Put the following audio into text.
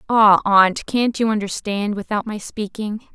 Aw, Aunt, can't you understand without my speaking?